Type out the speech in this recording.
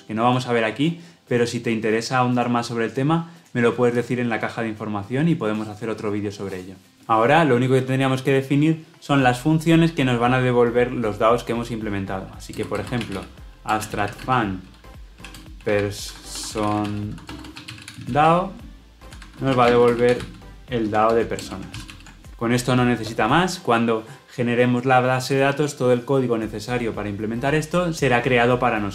que no vamos a ver aquí, pero si te interesa ahondar más sobre el tema, me lo puedes decir en la caja de información y podemos hacer otro vídeo sobre ello. Ahora lo único que tendríamos que definir son las funciones que nos van a devolver los DAOs que hemos implementado. Así que, por ejemplo, abstract fun person DAO nos va a devolver el DAO de personas. Con esto no necesita más. Cuando generemos la base de datos, todo el código necesario para implementar esto será creado para nosotros.